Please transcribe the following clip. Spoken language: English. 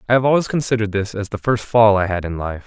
I have always considered this as the first fall I had in life.